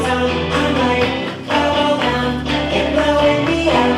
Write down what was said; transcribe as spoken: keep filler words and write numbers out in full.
(no speech)